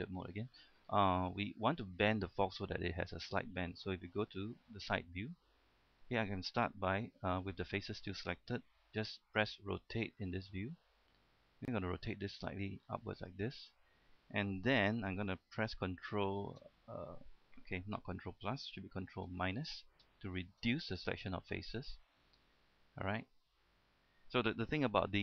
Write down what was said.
mode again. We want to bend the fork so that it has a slight bend. So if you go to the side view, here I can start by with the faces still selected, just press rotate in this view. I'm going to rotate this slightly upwards like this, and then I'm going to press Control not Control plus, should be Control minus, to reduce the selection of faces. Alright, so the thing about